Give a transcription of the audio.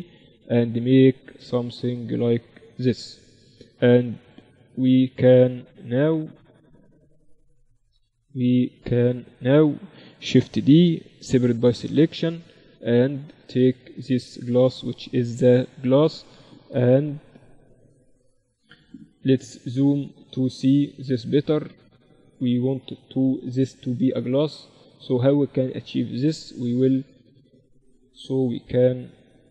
and make something like this. And we can now shift D, separate by selection, and take this glass, which is the glass, and let's zoom to see this better. We want this to be a glass, so how we can achieve this? We can